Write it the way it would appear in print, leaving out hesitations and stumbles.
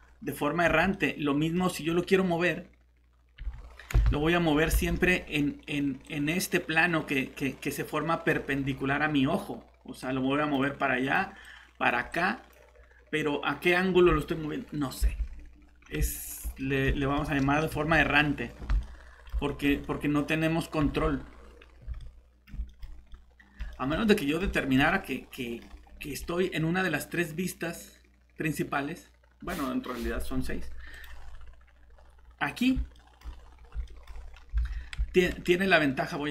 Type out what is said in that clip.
de forma errante. Lo mismo si yo lo quiero mover, lo voy a mover siempre en este plano que se forma perpendicular a mi ojo. O sea, lo voy a mover para allá, para acá. Pero ¿a qué ángulo lo estoy moviendo? No sé. Le vamos a llamar de forma errante. Porque no tenemos control. A menos de que yo determinara que estoy en una de las 3 vistas principales. Bueno, en realidad son 6. Aquí tiene la ventaja, voy